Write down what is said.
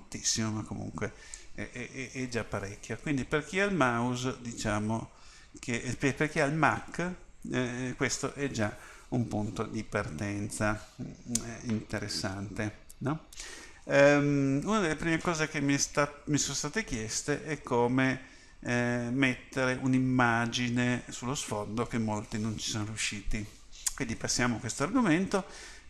tantissimo, ma comunque è già parecchia. Quindi per chi ha il mouse, diciamo che per chi ha il Mac, questo è già un punto di partenza interessante, no? Una delle prime cose che mi sono state chieste è come mettere un'immagine sullo sfondo, che molti non ci sono riusciti. Quindi passiamo a questo argomento